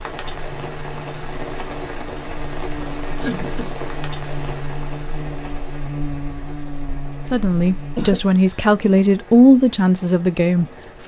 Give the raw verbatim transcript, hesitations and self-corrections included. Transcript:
Suddenly, just when he's calculated all the chances of the game,